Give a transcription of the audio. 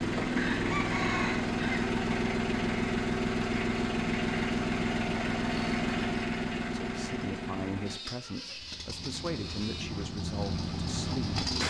Signifying his presence, as persuaded him that she was resolved to sleep.